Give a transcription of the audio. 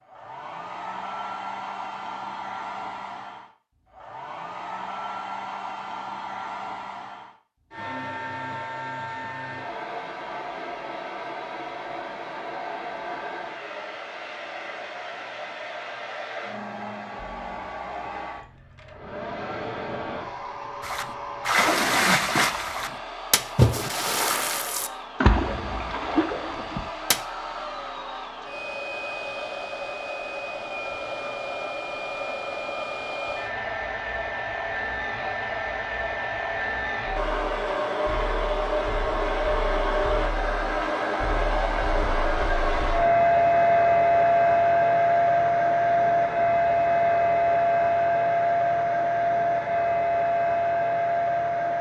(no speech)